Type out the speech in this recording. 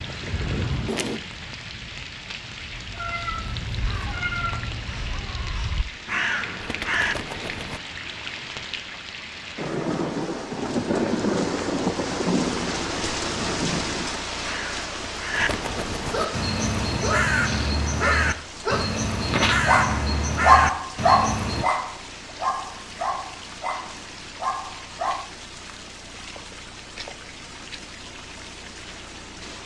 (no speech)